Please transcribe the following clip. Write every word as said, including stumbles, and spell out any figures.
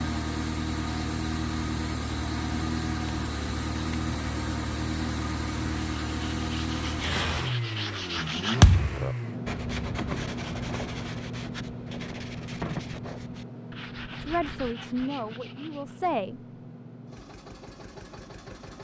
Dreadfully to know what you will say.